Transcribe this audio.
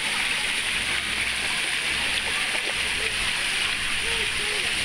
(no speech)